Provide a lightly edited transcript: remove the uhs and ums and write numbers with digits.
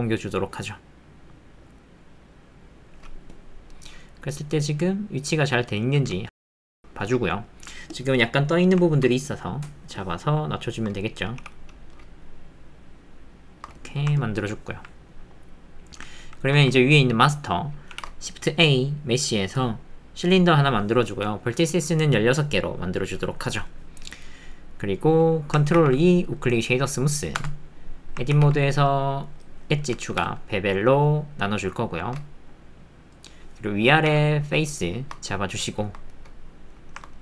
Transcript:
옮겨주도록 하죠. 그랬을 때 지금 위치가 잘 돼 있는지 봐주고요. 지금 약간 떠 있는 부분들이 있어서 잡아서 낮춰주면 되겠죠. 이렇게 만들어줬고요. 그러면 이제 위에 있는 마스터 Shift A 메쉬에서 실린더 하나 만들어주고요. 벌티시스는 16개로 만들어주도록 하죠. 그리고 컨트롤 E 우클릭 쉐이더 스무스 에딧 모드에서 엣지 추가 베벨로 나눠줄 거고요. 그리고 위아래 페이스 잡아주시고